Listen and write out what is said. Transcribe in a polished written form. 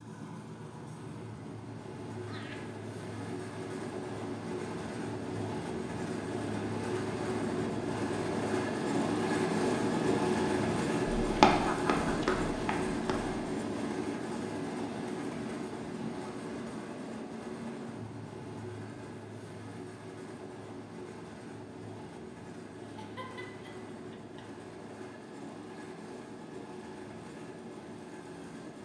(no speech)